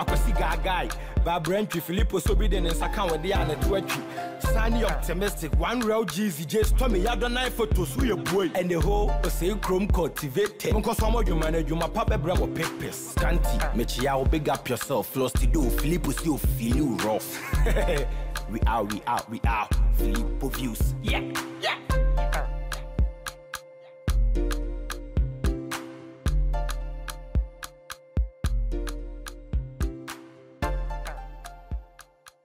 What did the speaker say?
akosi guy ba Brentry Filippo so be den nsaka wode ya na twatwi Sunny optimistic one real Jeezy just told me ya don knife photos we boy and the whole say chrome cultivated monko so mo dwuma na dwuma papa bra mo pepes scanty mechi ya big up yourself floss to do Filippo still feel you rough we are Filippo views yeah